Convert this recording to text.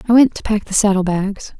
I went to pack the saddlebags.